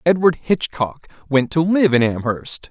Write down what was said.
Edward Hitchcock went to live in Amherst.